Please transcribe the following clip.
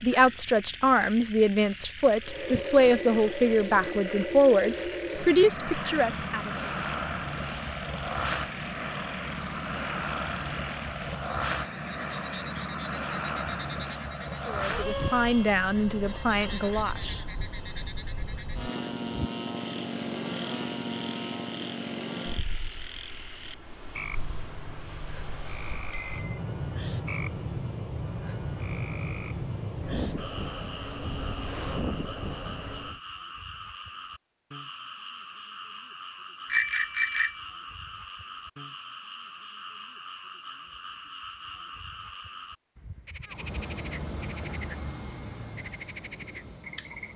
The outstretched arms, the advanced foot, the sway of the whole figure backwards and forwards, produced picturesque attitudes. As it was fined down into the pliant galoche.